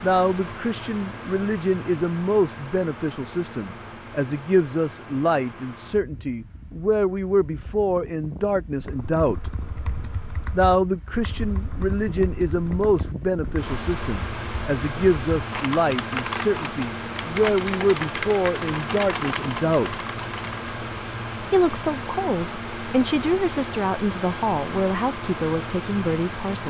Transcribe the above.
Now, the Christian religion is a most beneficial system, as it gives us light and certainty where we were before in darkness and doubt. Now, the Christian religion is a most beneficial system, as it gives us light and certainty where we were before in darkness and doubt. He looked so cold, and she drew her sister out into the hall where the housekeeper was taking Bertie's parcels.